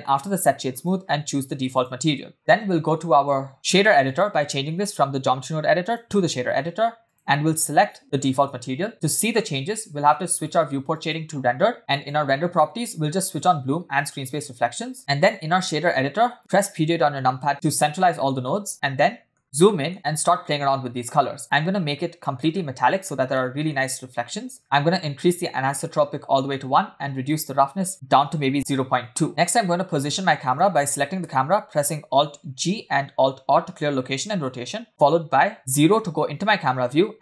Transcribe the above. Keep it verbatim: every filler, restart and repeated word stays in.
After the set shade smooth and choose the default material. Then we'll go to our shader editor by changing this from the geometry node editor to the shader editor. And we'll select the default material. To see the changes, we'll have to switch our viewport shading to rendered. And in our render properties, we'll just switch on bloom and screen space reflections. And then in our shader editor, press period on your numpad to centralize all the nodes. And then zoom in and start playing around with these colors. I'm going to make it completely metallic so that there are really nice reflections. I'm going to increase the anisotropic all the way to one and reduce the roughness down to maybe zero point two. Next, I'm going to position my camera by selecting the camera, pressing Alt G and Alt R to clear location and rotation, followed by zero to go into my camera view